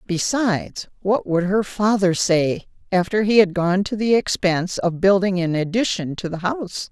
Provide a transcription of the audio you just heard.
Besides, what would her father say after he had gone to the expense of building an addition to the house?